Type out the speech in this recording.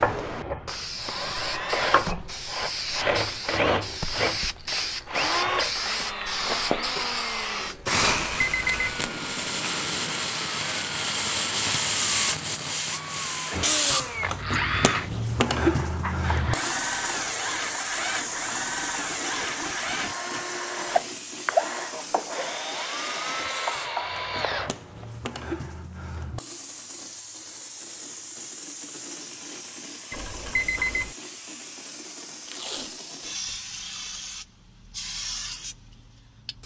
(no speech)